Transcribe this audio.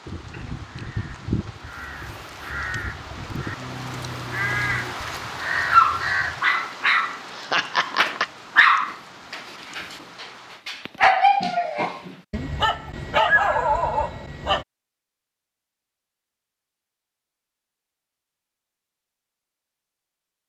(no speech)